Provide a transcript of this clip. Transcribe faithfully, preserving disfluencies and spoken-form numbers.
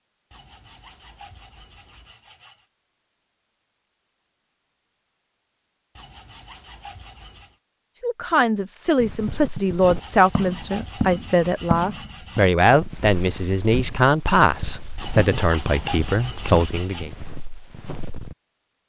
"Two kinds of silly simplicity, Lord Southminster," I said at last. "Very well, then Missis's niece can't pass," said the turnpike keeper, closing the gate.